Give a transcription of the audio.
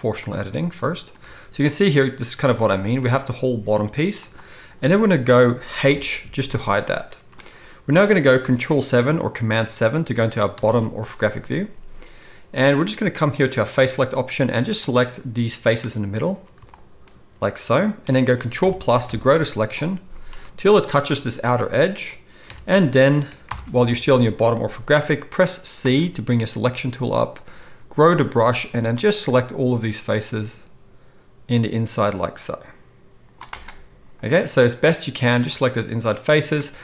proportional editing first. So you can see here, this is kind of what I mean. We have the whole bottom piece, and then we're gonna go H just to hide that. We're now gonna go Control 7 or Command 7 to go into our bottom orthographic view. And we're just gonna come here to our face select option and just select these faces in the middle, like so. And then go Control plus to grow the selection till it touches this outer edge. And then while you're still in your bottom orthographic, press C to bring your selection tool up, grow the brush, and then just select all of these faces in the inside like so. Okay, so as best you can, just select those inside faces.